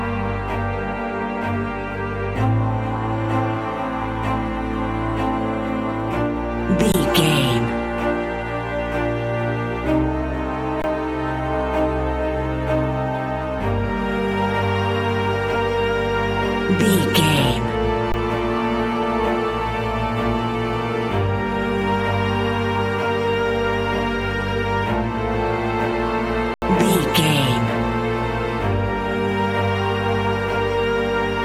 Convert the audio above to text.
(no speech)